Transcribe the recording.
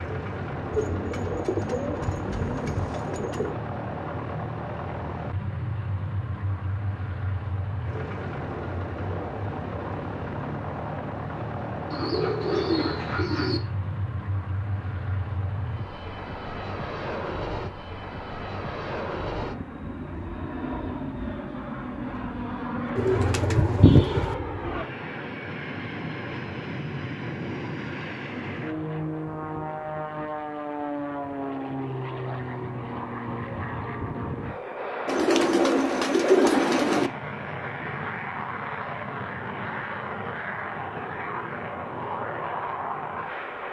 (no speech)